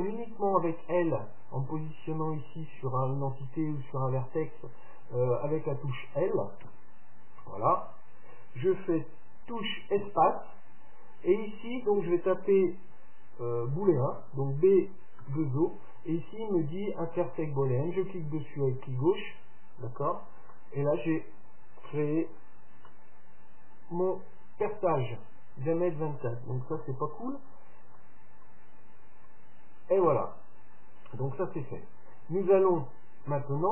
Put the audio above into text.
uniquement avec elle, en positionnant ici sur une entité ou sur un vertex, avec la touche L. Voilà. Je fais touche espace, et ici, donc je vais taper booléen, donc B2O, et ici il me dit intersect booléen, je clique dessus avec clic gauche, d'accord, et là j'ai créé mon perçage, diamètre 24, donc ça c'est pas cool, et voilà, donc ça c'est fait. Nous allons maintenant